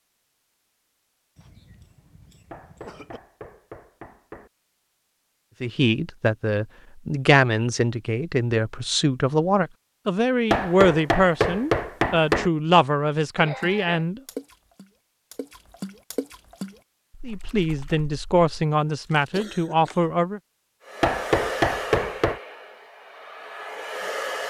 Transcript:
The heat that the gamins indicate in their pursuit of the water. A very worthy person, a true lover of his country, and pleased in discoursing on this matter to offer a